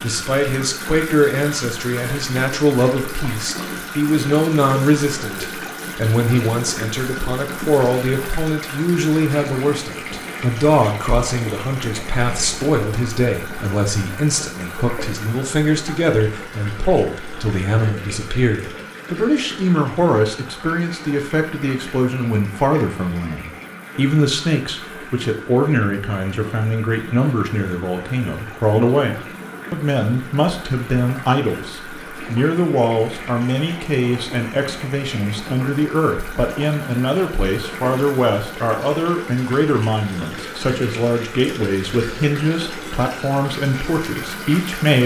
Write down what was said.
Despite his Quaker ancestry and his natural love of peace, he was no non-resistant, and when he once entered upon a quarrel, the opponent usually had the worst of it. A dog crossing the hunter's path spoiled his day, unless he instantly hooked his little fingers together and pulled till the animal disappeared. The British steamer Horace experienced the effect of the explosion when farther from land. Even the snakes, which at ordinary times are found in great numbers near the volcano, crawled away. The men must have been idols. Near the walls are many caves and excavations under the earth, but in another place farther west are other and greater monuments, such as large gateways with hinges, platforms, and torches, each made